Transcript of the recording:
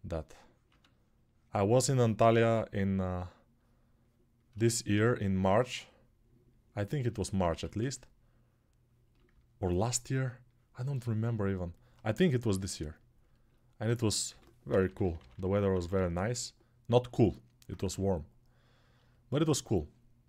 that. I was in Antalya in this year in March. I think it was March at least. Or last year. I don't remember even. I think it was this year. And it was very cool. The weather was very nice. Not cool. It was warm. But it was cool.